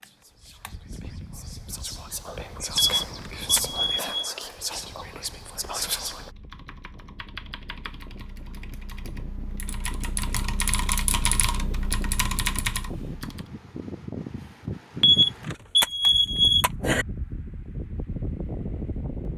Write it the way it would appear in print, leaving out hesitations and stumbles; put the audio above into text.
(no speech)